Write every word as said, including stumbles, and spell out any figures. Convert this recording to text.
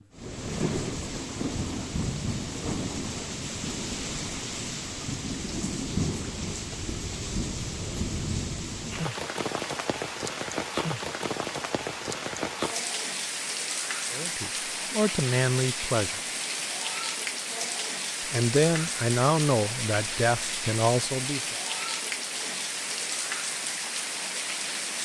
Or to manly pleasure. And then I now know that death can also be